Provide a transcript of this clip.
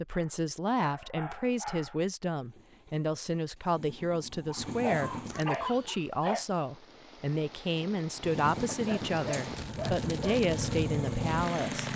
The princes laughed and praised his wisdom, and Alcinous called the heroes to the square, and the Colchi also, and they came and stood opposite each other, but Medea stayed in the palace.